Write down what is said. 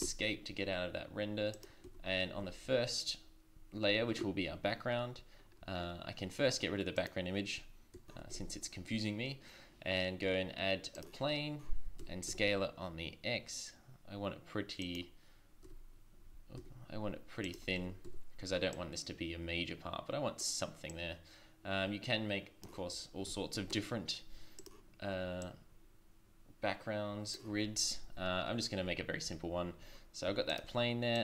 escape to get out of that render. And on the first layer, which will be our background, I can first get rid of the background image since it's confusing me, and go and add a plane and scale it on the X. I want it pretty thin because I don't want this to be a major part, but I want something there. You can make, of course, all sorts of different backgrounds, grids. I'm just going to make a very simple one. So I've got that plane there.